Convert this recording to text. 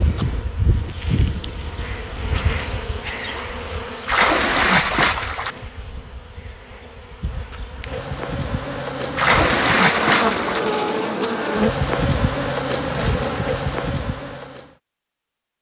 (no speech)